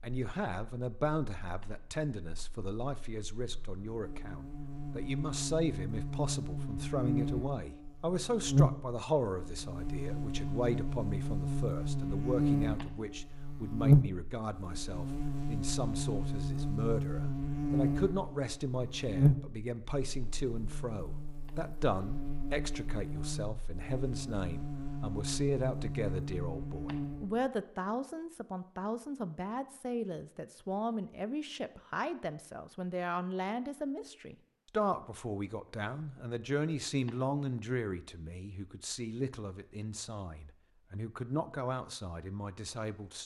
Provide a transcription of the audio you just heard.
And you have and are bound to have that tenderness for the life he has risked on your account, that you must save him if possible from throwing it away. I was so struck by the horror of this idea, which had weighed upon me from the first, and the working out of which would make me regard myself in some sort as his murderer, that I could not rest in my chair, but began pacing to and fro. That done, extricate yourself in heaven's name, and we'll see it out together, dear old boy. Where the thousands upon thousands of bad sailors that swarm in every ship hide themselves when they are on land is a mystery. Dark before we got down, and the journey seemed long and dreary to me, who could see little of it inside, and who could not go outside in my disabled state.